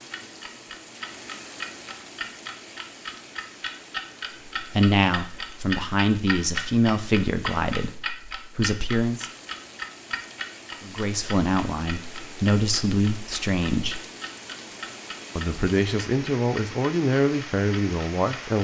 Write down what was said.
And now, from behind these, a female figure glided, whose appearance, graceful in outline, noticeably strange. But the predaceous interval is ordinarily fairly well marked and